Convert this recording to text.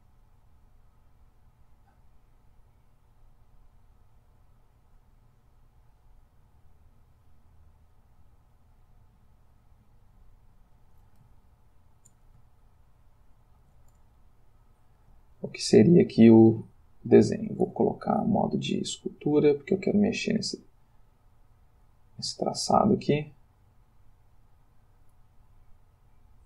O que seria aqui o desenho? Vou colocar modo de escultura, porque eu quero mexer nesse traçado aqui.